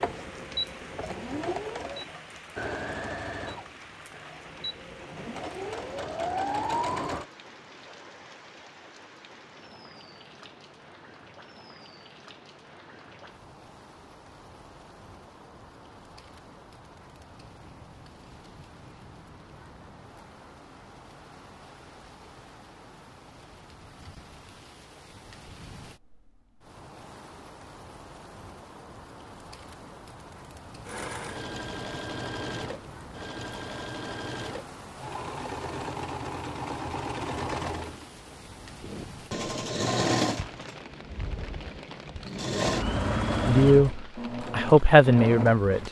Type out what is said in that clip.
I hope heaven may remember it.